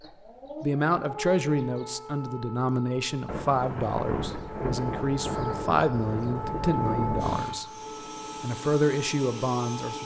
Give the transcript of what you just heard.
The amount of Treasury notes under the denomination of $5 was increased from $5 million to $10 million, and a further issue of bonds or